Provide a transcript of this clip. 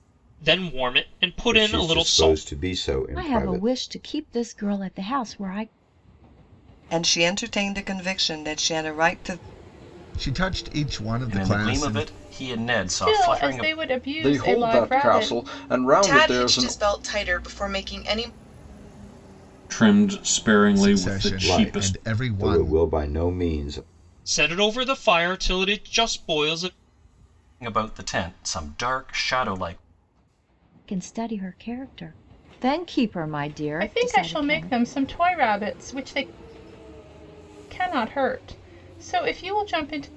Then warm it, and put in a little salt. To be so in I have a wish to keep this girl at the house where I... And she entertained a conviction that she had a right to... She touched each one of the class. In the gleam of it, he and Ned saw fluttering... They hold that castle, and round it there's an... Tad hitched his belt tighter before making any... Trimmed sparingly with the cheapest... And every one will by no means... Set it over the fire till it just boils. About the tent, some dark, shadow-like... Can study her character. Then keep her, my dear. I think I shall make them some toy rabbits, which they cannot hurt. So if you will jump into